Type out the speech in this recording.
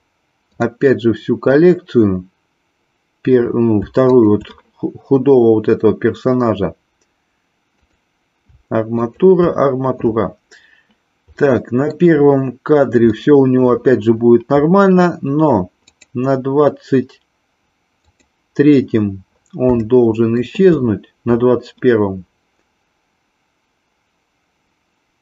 опять же всю коллекцию, вторую вот худого вот этого персонажа. Арматура. Так, на первом кадре все у него опять же будет нормально, но на 23-м он должен исчезнуть, на 21-м.